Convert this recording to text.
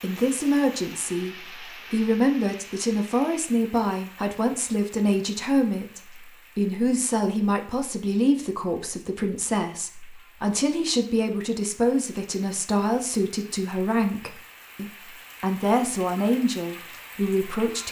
In this emergency, he remembered that in a forest nearby had once lived an aged hermit, in whose cell he might possibly leave the corpse of the princess, until he should be able to dispose of it in a style suited to her rank, and there saw an angel, who reproached